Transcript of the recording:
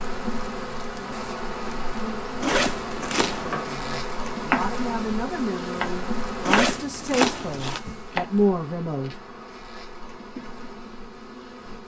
Now we have another memory, less distasteful, but more remote.